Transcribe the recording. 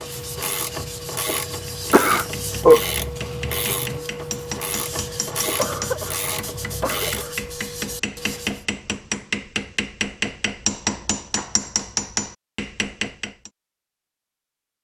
(no speech)